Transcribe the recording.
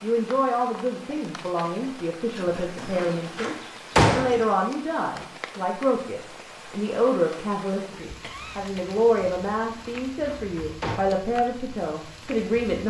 You enjoy all the good things belonging to the official Episcopalian Church, and later on you die, like Grotius, in the odor of Catholicity, having the glory of a Mass being said for you by Le Père Chiteau, could agree that